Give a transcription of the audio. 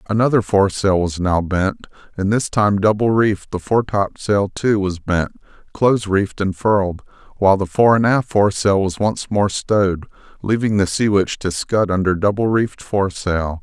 Another foresail was now bent, and this time double reefed. The foretopsail too was bent, close reefed and furled, while the fore and aft foresail was once more stowed, leaving the Sea Witch to scud under double reefed foresail.